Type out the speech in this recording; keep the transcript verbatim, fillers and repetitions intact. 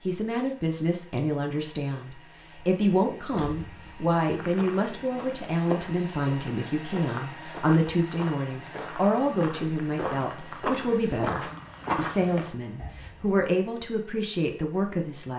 He's a man of business, and he'll understand. If he won't come, why, then you must go over to Allington and find him, if you can, on the Tuesday morning, or I'll go to him myself, which will be better." The salesmen, who were able to appreciate the work of his